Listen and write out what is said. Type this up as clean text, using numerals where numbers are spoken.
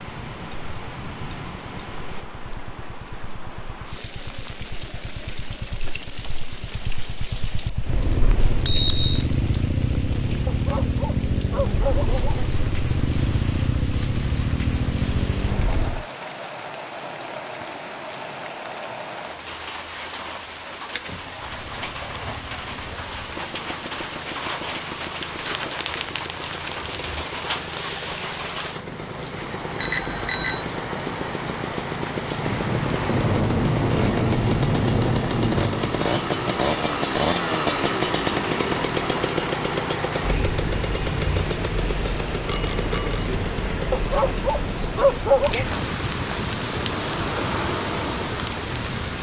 (no speech)